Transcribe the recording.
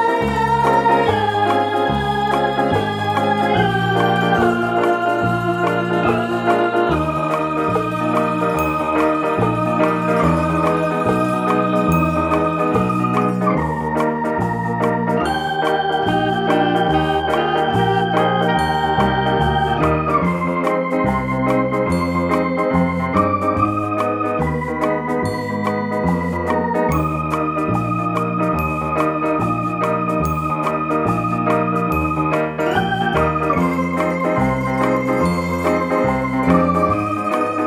(no speech)